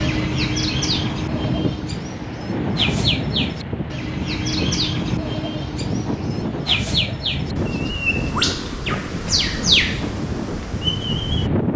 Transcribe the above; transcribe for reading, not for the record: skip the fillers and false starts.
(no speech)